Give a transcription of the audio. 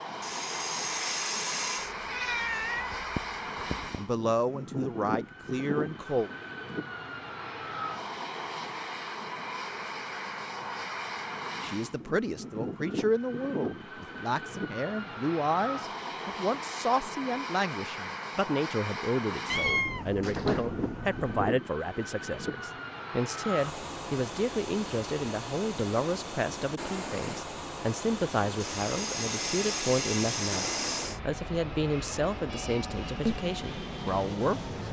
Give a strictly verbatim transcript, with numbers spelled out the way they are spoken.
Below and to the right, clear and cold. She is the prettiest little creature in the world, with flaxen hair, blue eyes, at once saucy and languishing. But nature had ordered it so, and Enric Whittle had provided for rapid successors. Instead, he was deeply interested in the whole dolorous quest of the two things, and sympathized with Harold at a disputed point in mathematics, as if he had been himself at the same stage of education. Brown work?